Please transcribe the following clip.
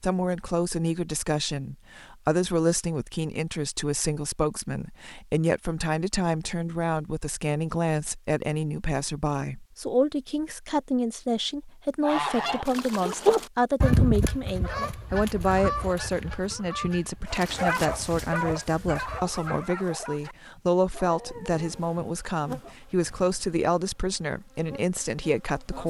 Some were in close and eager discussion. Others were listening with keen interest to a single spokesman, and yet from time to time turned round with a scanning glance at any new passer-by. So all the king's cutting and slashing had no effect upon the monster, other than to make him angry. I want to buy it for a certain personage who needs a protection of that sort under his doublet. Also more vigorously, Lolo felt that his moment was come. He was close to the eldest prisoner. In an instant he had cut the cord.